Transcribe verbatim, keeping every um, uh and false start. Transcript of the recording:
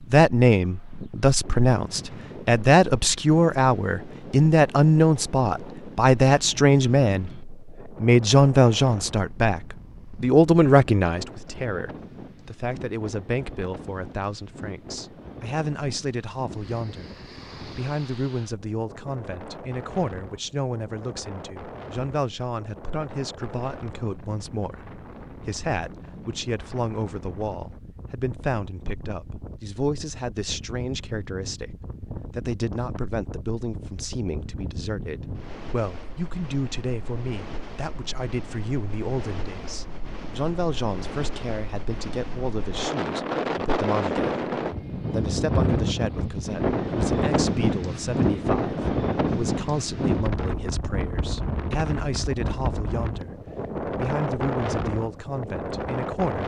That name, thus pronounced, at that obscure hour, in that unknown spot, by that strange man, made Jean Valjean start back. The old woman recognized with terror the fact that it was a bank bill for a thousand francs. I have an isolated hovel yonder, behind the ruins of the old convent, in a corner which no one ever looks into. Jean Valjean had put on his cravat and coat once more. His hat, which he had flung over the wall, had been found and picked up. These voices had this strange characteristic, that they did not prevent the building from seeming to be deserted. Well, you can do today for me that which I did for you in the olden days. Jean Valjean's first care had been to get hold of his shoes and put them on again, then to step under the shed with Cosette, who was an ex-beadle of seventy-five, who was constantly mumbling his prayers. I have an isolated hovel yonder, behind the ruins of the old convent, in a corner